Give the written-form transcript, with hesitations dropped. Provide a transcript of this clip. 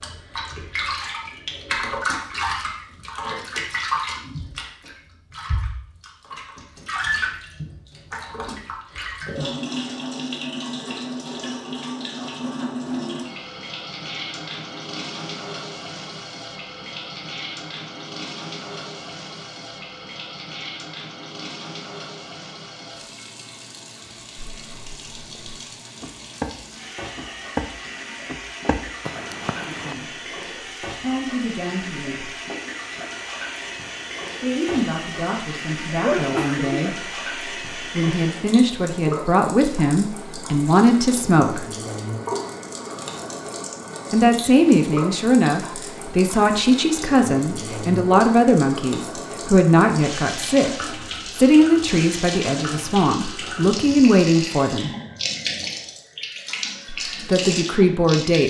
They even got the doctor some tobacco one day, when he had finished what he had brought with him and wanted to smoke. And that same evening, sure enough, they saw Chi-Chi's cousin and a lot of other monkeys, who had not yet got sick, sitting in the trees by the edge of the swamp, looking and waiting for them. That the decree bore date